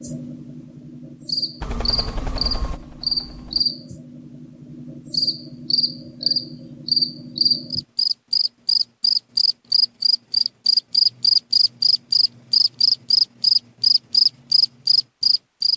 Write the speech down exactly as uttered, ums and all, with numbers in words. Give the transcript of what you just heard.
(no speech)